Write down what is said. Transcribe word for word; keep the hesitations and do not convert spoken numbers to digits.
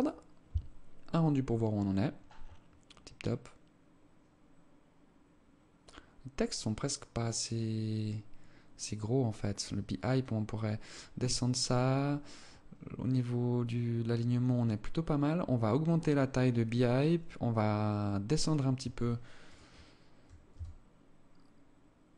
Un rendu pour voir où on en est. Tip top. Les textes sont presque pas assez, assez gros en fait. Le beehive, on pourrait descendre ça. Au niveau de l'alignement, on est plutôt pas mal. On va augmenter la taille de beehive. On va descendre un petit peu